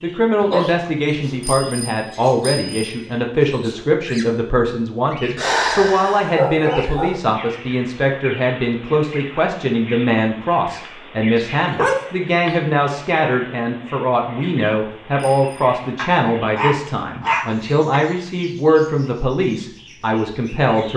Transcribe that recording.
The Criminal Investigation Department had already issued an official description of the persons wanted, so while I had been at the police office, the inspector had been closely questioning the man Cross and Miss Hammer. The gang have now scattered and, for aught we know, have all crossed the channel by this time. Until I received word from the police, I was compelled to